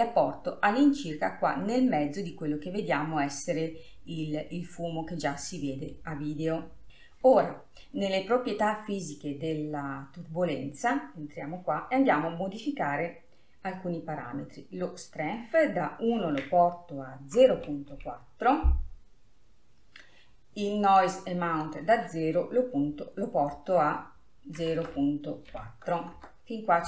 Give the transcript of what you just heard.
porto all'incirca qua nel mezzo di quello che vediamo essere il fumo che già si vede a video. Ora, nelle proprietà fisiche della turbolenza, entriamo qua e andiamo a modificare alcuni parametri. Lo strength da 1 lo porto a 0.4, il noise amount da 0 lo porto a 0.4. Fin qua